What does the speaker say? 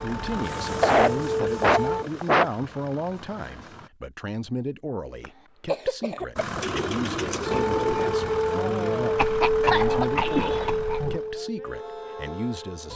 Rutinius explains that it was not written down for a long time, but transmitted orally, kept secret, and used as a secret password in only 11. Transmitted orally, kept secret, and used as a